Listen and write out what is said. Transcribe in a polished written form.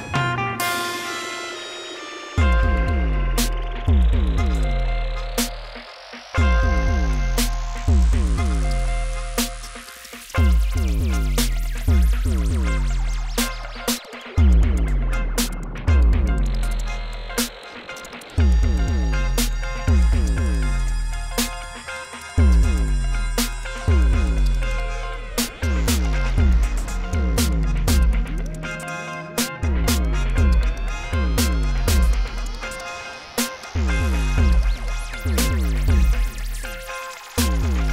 (no speech)